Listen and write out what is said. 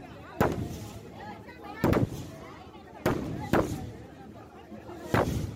(no speech)